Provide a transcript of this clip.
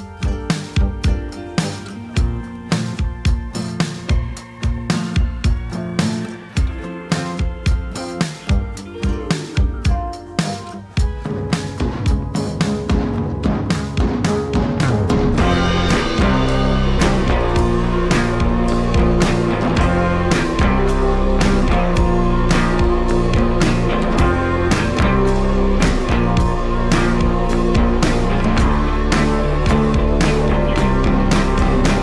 (no speech)